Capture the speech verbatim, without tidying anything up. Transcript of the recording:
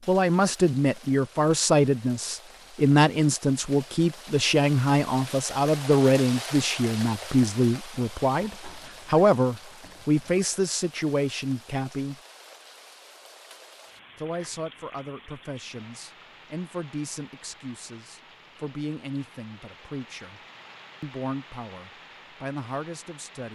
Well, I must admit your farsightedness in that instance will keep the Shanghai office out of the red ink this year, Matt Peasley replied. However, we face this situation, Cappy, till I sought for other professions, and for decent excuses for being anything but a preacher. Born power by the hardest of studies.